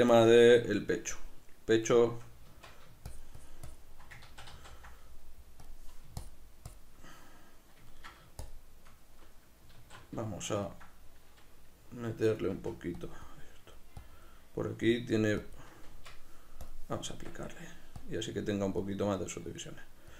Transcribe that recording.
tema del pecho. Pecho. Vamos a meterle un poquito. Por aquí tiene... Vamos a aplicarle. Y así que tenga un poquito más de subdivisiones.